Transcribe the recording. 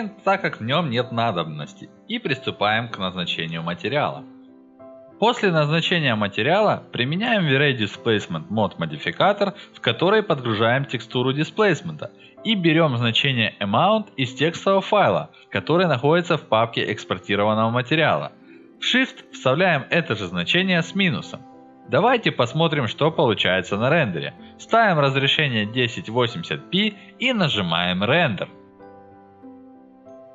так как в нем нет надобности, и приступаем к назначению материала. После назначения материала применяем V-Ray Displacement Mode модификатор, в который подгружаем текстуру дисплейсмента и берем значение Amount из текстового файла, который находится в папке экспортированного материала. В Shift вставляем это же значение с минусом. Давайте посмотрим, что получается на рендере. Ставим разрешение 1080p и нажимаем Render.